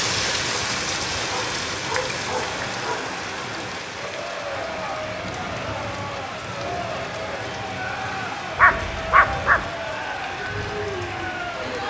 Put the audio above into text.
(no speech)